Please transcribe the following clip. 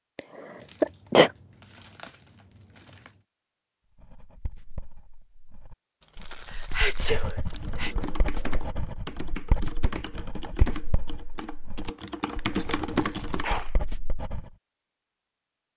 (no speech)